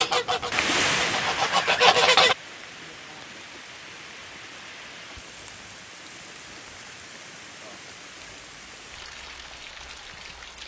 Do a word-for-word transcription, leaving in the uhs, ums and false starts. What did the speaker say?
(no speech)